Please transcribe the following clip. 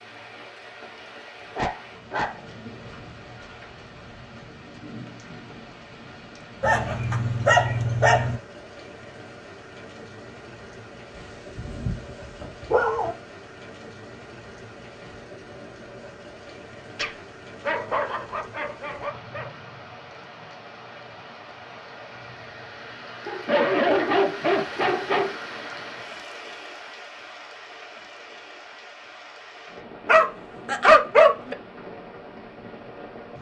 (no speech)